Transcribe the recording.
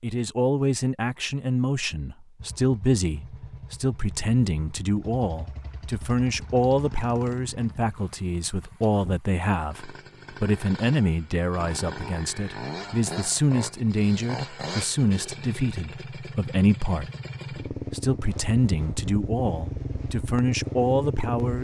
It is always in action and motion, still busy, still pretending to do all, to furnish all the powers and faculties with all that they have. But if an enemy dare rise up against it, it is the soonest endangered, the soonest defeated, of any part. Still pretending to do all, to furnish all the powers